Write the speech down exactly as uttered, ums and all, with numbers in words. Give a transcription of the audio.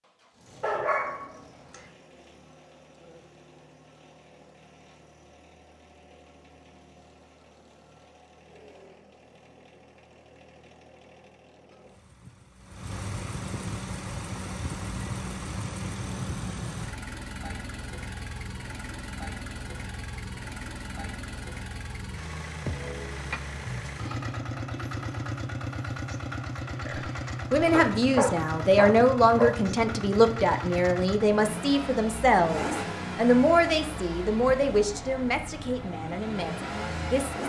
Women have views now. They are no longer content to be looked at merely. They must see for themselves. And the more they see, the more they wish to domesticate man and emancipate. This is